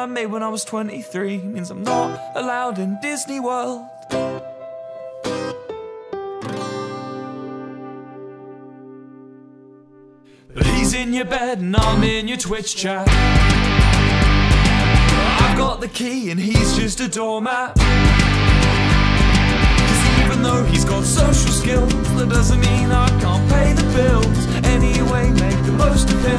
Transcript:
I made when I was 23 means I'm not allowed in Disney World. But he's in your bed and I'm in your Twitch chat. I've got the key and he's just a doormat. 'Cause even though he's got social skills, that doesn't mean I can't pay the bills. Anyway, make the most of him.